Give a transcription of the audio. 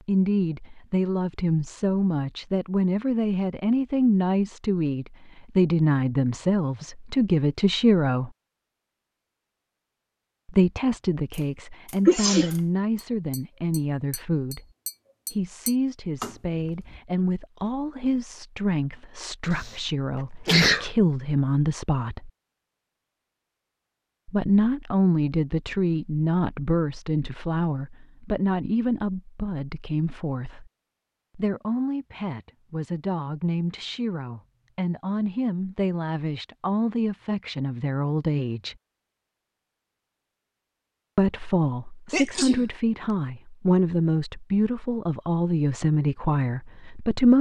Indeed, they loved him so much that whenever they had anything nice to eat, they denied themselves to give it to Shiro. They tested the cakes and found them nicer than any other food. He seized his spade and with all his strength struck Shiro and killed him on the spot. But not only did the tree not burst into flower, but not even a bud came forth. Their only pet was a dog named Shiro, and on him they lavished all the affection of their old age. But fall, 600 feet high, one of the most beautiful of all the Yosemite choir, but to most